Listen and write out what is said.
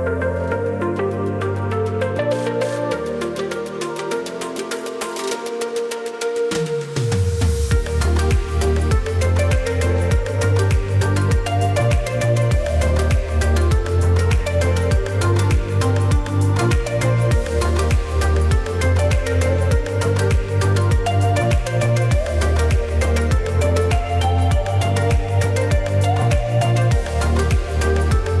(no speech)